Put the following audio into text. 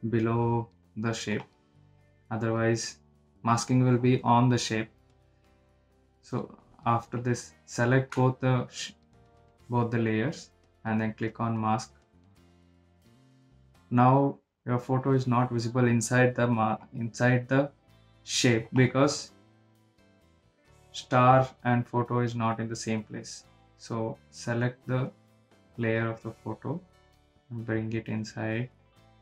below the shape. Otherwise, masking will be on the shape. So after this, select both the layers and then click on mask. Now your photo is not visible inside the shape because star and photo is not in the same place. So select the layer of the photo and bring it inside